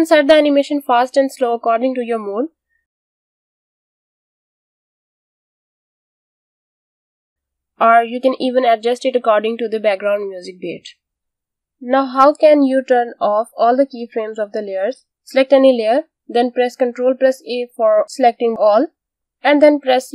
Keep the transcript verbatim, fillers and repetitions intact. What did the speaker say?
Set the animation fast and slow according to your mode. Or you can even adjust it according to the background music beat. Now how can you turn off all the keyframes of the layers? Select any layer, then press Ctrl plus A for selecting all, and then press